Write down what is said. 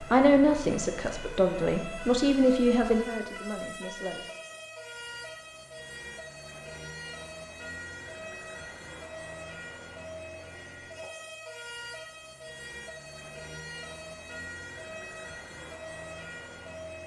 I know nothing, said Cuthbert doggedly, not even if you have inherited the money from Miss Lowe.